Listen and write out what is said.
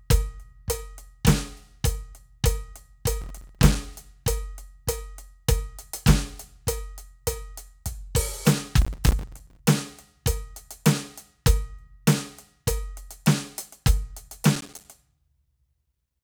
(no speech)